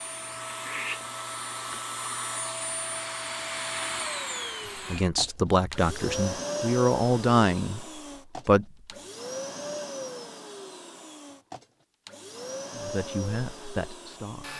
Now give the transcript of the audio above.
against the Black Doctors, and we are all dying, but that you have that star.